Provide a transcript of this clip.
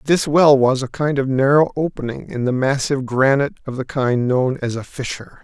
This well was a kind of narrow opening in the massive granite of the kind known as a fissure.